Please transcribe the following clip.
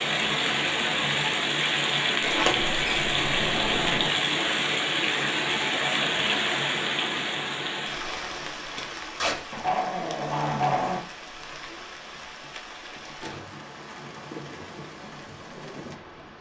(no speech)